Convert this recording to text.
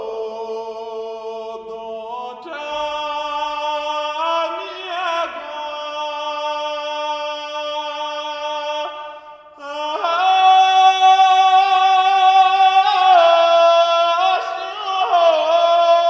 (no speech)